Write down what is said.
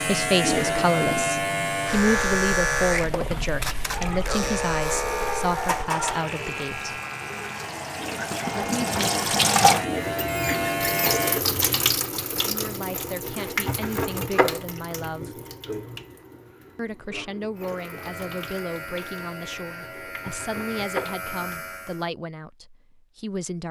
His face was colorless. He moved the lever forward with a jerk, and lifting his eyes, saw her pass out of the gate. In your life, there can't be anything bigger than my love. Heard a crescendo roaring as of a billow breaking on the shore. As suddenly as it had come, the light went out. He was in darkness.